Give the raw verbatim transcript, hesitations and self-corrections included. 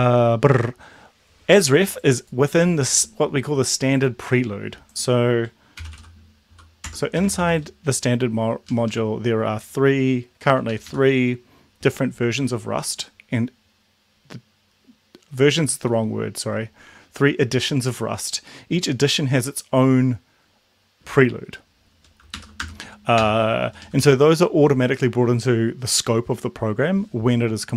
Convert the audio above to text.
Uh, brr. Asref is within this what we call the standard prelude. So, so inside the standard mo module, there are three currently three different versions of Rust, and the, versions is the wrong word. Sorry, three editions of Rust. Each edition has its own prelude, uh, and so those are automatically brought into the scope of the program when it is completed.